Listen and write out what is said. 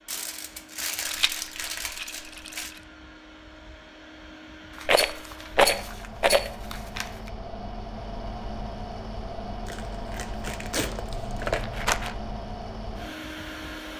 (no speech)